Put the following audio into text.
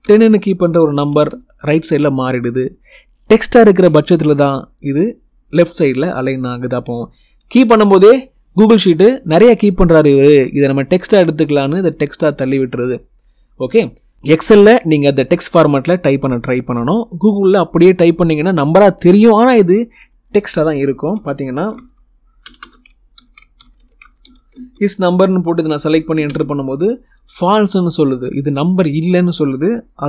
10ன்னு key பண்ணுற ஒரு number right சைடில் மாறிடுது. டெக்ஸ்ட்டாக இருக்கிற பட்சத்தில் தான் இது லெஃப்ட் சைடில் அலைன் ஆகுது. அப்போ கீ பண்ணும்போதே கூகுள் ஷீட்டு நிறைய கீ பண்ணுறாரு இவர், இதை நம்ம டெக்ஸ்ட்டாக எடுத்துக்கலான்னு இதை டெக்ஸ்ட்டாக தள்ளி விட்டுருது. ஓகே, எக்ஸலில் நீங்கள் அந்த டெக்ஸ்ட் ஃபார்மேட்டில் டைப் பண்ண ட்ரை பண்ணணும். கூகுளில் அப்படியே டைப் பண்ணிங்கன்னா நம்பராக தெரியும், ஆனால் இது டெக்ஸ்ட்டாக தான் இருக்கும். பார்த்தீங்கன்னா இஸ் நம்பர்னு போட்டு இதை நான் செலக்ட் பண்ணி என்ட்ரு பண்ணும்போது ஃபால்ஸ்ன்னு சொல்லுது, இது நம்பர் இல்லைன்னு சொல்லுது.